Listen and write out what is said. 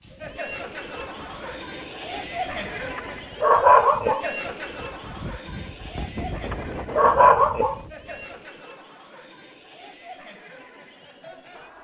(no speech)